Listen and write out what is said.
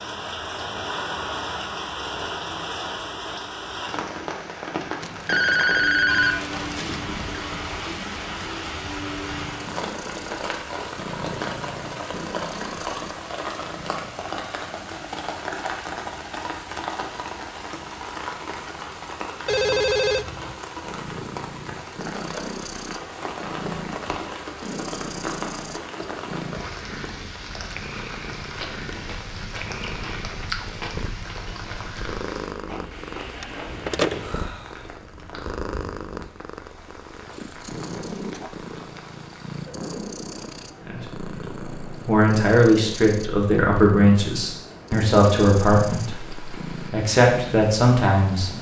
were entirely stripped of their upper branches, herself to her apartment, except that sometimes